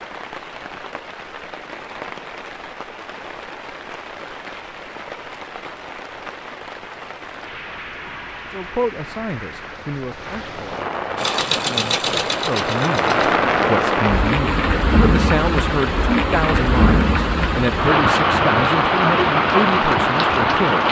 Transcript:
So quote a scientist who knew a fresh broken news. What's convenient, that the sound was heard 2,000 miles, and that 36,380 persons were killed